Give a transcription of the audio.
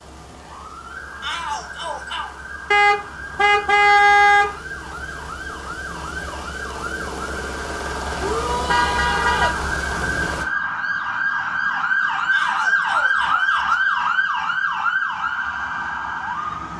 (no speech)